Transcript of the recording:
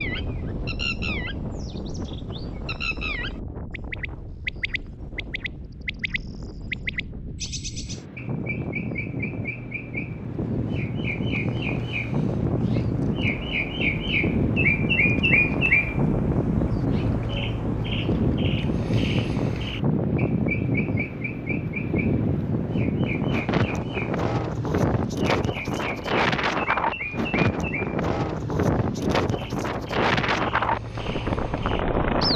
(no speech)